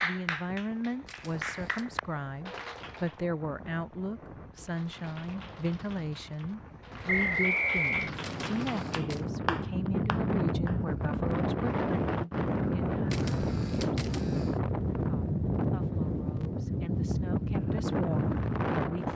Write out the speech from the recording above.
The environment was circumscribed, but there were outlook, sunshine, ventilation, three good things. Soon after this, we came into a region where buffaloes were trained and hunters observed. Buffalo robes and the snow kept us warm, but we